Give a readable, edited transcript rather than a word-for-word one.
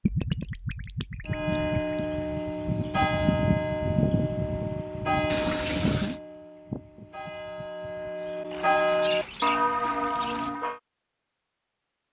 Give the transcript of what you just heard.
(no speech)